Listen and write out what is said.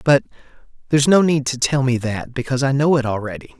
But there's no need to tell me that because I know it already.